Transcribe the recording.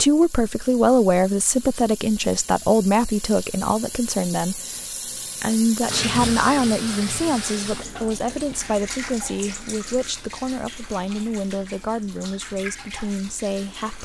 two were perfectly well aware of the sympathetic interest that old Matthew took in all that concerned them, and that she had an eye on their evening seances was evidenced by the frequency with which the corner of the blind in the window of the garden room was raised between, say, 1/2